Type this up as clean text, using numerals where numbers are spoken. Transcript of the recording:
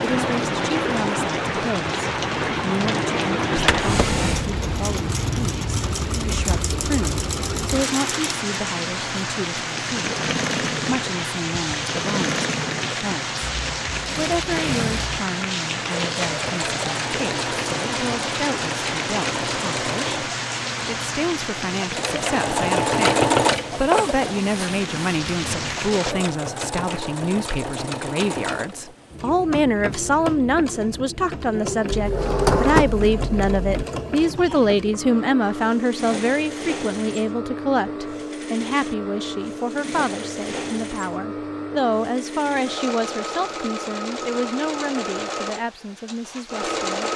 It is based chiefly on the science of hills. In order to increase the quantity and fruitful qualities of trees, the shrubs are pruned so as not to exceed the height of from 2 to 3 feet, much in the same manner as the vines and plants. Whatever your charming and advanced necessary taste will doubtless be well accomplished. It stands for financial success, I understand, but I'll bet you never made your money doing such fool things as establishing newspapers in graveyards. All manner of solemn nonsense was talked on the subject, but I believed none of it. These were the ladies whom Emma found herself very frequently able to collect, and happy was she for her father's sake in the power. Though, as far as she was herself concerned, there was no remedy for the absence of Mrs. Weston.